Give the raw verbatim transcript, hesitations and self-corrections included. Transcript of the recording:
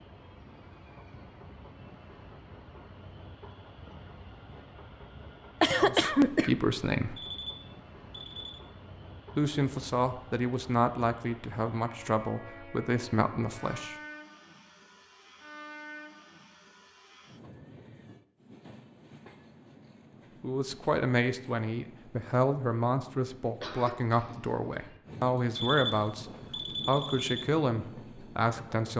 Housekeeper's name. Lucien foresaw that he was not likely to have much trouble with this mountain of flesh. He was quite amazed when he beheld her monstrous bulk blocking up the doorway. Now his whereabouts, how could she kill him? Asked Tension.